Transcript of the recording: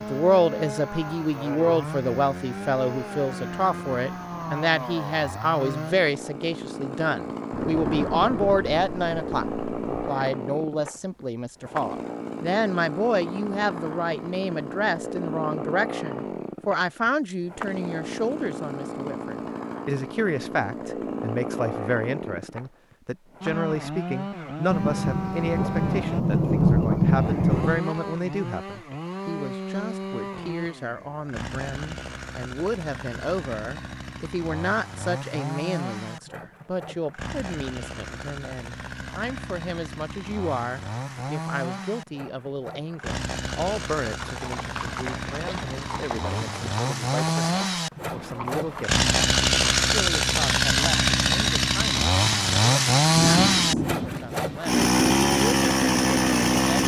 The world is a piggy-wiggy world for the wealthy fellow who fills a trough for it, and that he has always very sagaciously done. We will be on board at 9 o'clock, replied no less simply Mr. Fogg. Then, my boy, you have the right name addressed in the wrong direction, for I found you turning your shoulders on Mr. Whitford. It is a curious fact, and makes life very interesting, that, generally speaking, none of us have any expectation that things are going to happen till the very moment when they do happen. He was just where tears are on the brim, and would have been over, if he were not such a manly youngster. But you'll pardon me, Miss Middleton, and I'm for him as much as you are, if I was guilty of a little anger. All Burnet took an interest in Boo's plan, and everybody had some sort of price or some little gift. Julius Fogg had left in the time